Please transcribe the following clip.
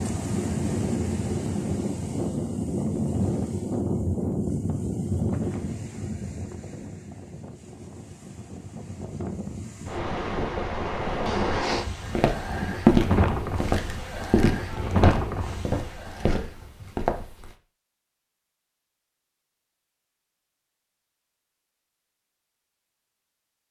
(no speech)